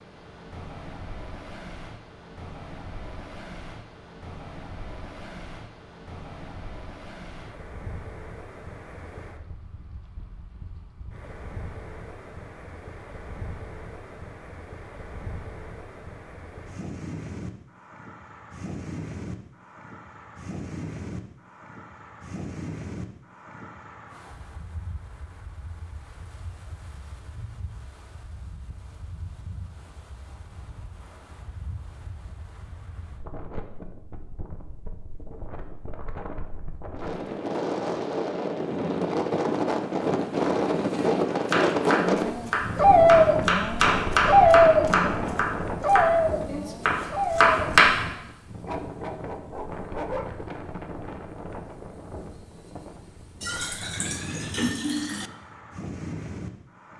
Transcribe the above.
(no speech)